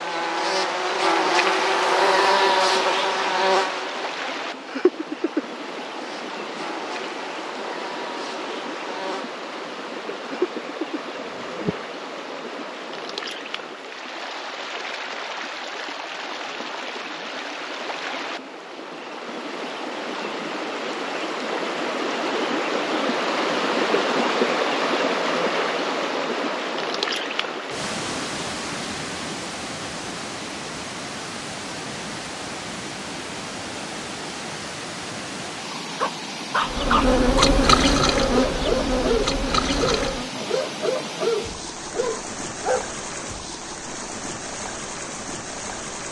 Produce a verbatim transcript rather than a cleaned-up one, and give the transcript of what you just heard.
(no speech)